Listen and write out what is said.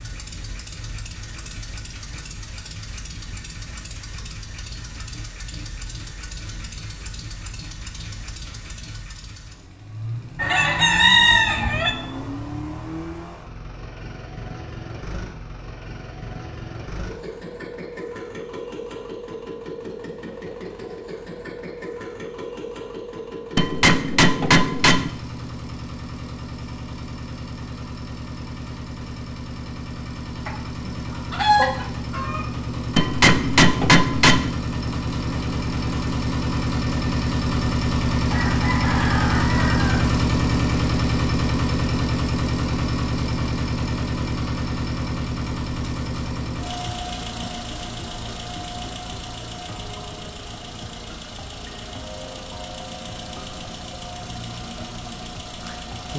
(no speech)